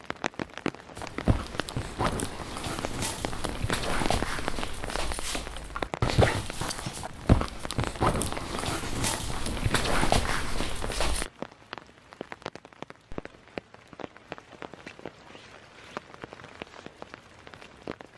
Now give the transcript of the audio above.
(no speech)